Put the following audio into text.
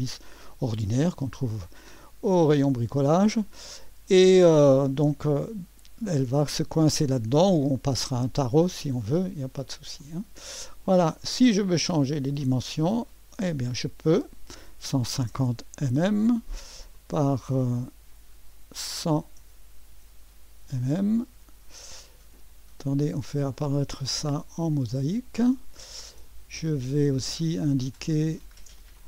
ordinaires qu'on trouve au rayon bricolage. Et donc elle va se coincer là-dedans, où on passera un tarot si on veut, il n'y a pas de souci. Hein. Voilà, si je veux changer les dimensions, eh bien je peux, 150 mm par 100 mm. Attendez, on fait apparaître ça en mosaïque. Je vais aussi indiquer